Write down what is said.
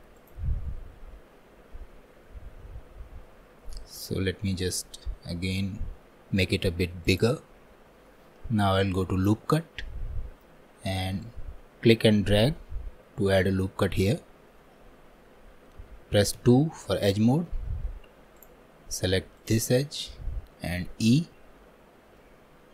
So let me just again make it a bit bigger. Now I'll go to loop cut and click and drag to add a loop cut here. Press 2 for edge mode. Select this edge and E.